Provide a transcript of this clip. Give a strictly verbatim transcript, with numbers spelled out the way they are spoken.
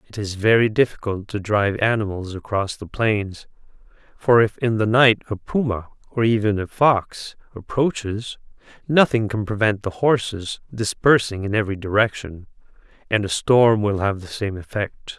It is very difficult to drive animals across the plains, for if in the night a puma or even a fox approaches, nothing can prevent the horses dispersing in every direction, and a storm will have the same effect.